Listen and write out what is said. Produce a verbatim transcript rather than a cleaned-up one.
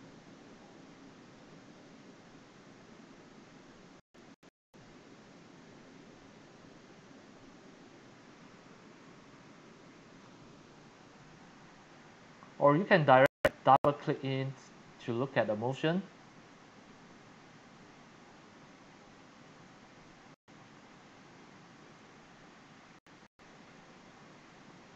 Or you can direct double click in to look at the motion.